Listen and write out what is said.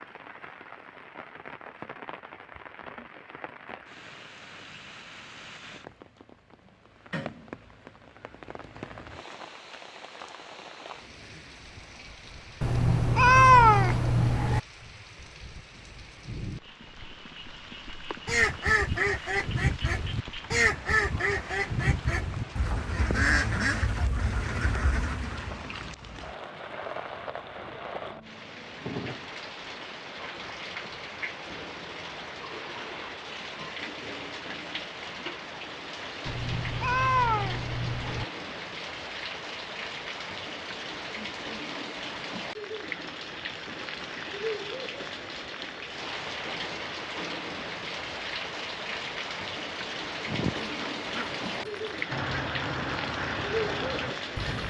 (no speech)